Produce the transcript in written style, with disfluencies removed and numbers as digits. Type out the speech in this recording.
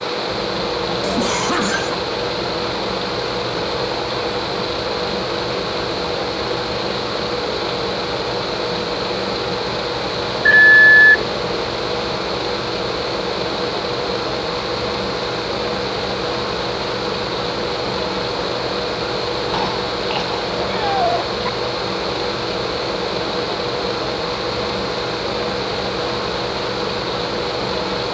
(no speech)